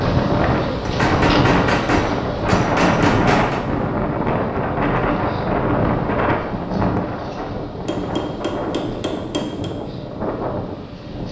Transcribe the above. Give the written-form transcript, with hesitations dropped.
(no speech)